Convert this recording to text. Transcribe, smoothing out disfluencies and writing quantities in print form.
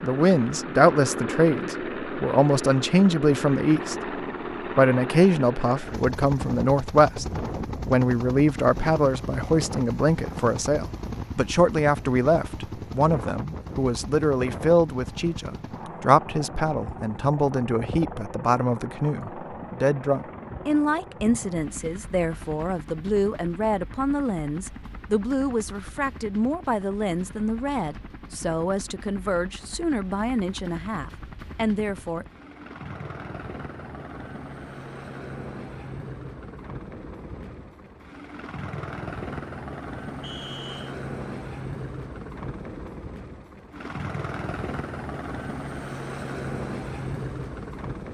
The winds, doubtless the trades, were almost unchangeably from the east, but an occasional puff would come from the northwest, when we relieved our paddlers by hoisting a blanket for a sail. But shortly after we left, one of them, who was literally filled with chicha, dropped his paddle and tumbled into a heap at the bottom of the canoe, dead drunk. In like incidences, therefore, of the blue and red upon the lens, the blue was refracted more by the lens than the red, so as to converge sooner by 1.5 inches, and therefore